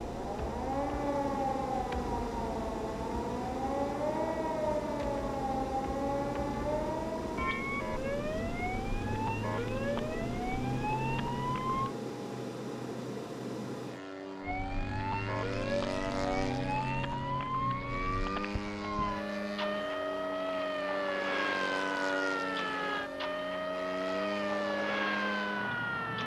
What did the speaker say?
(no speech)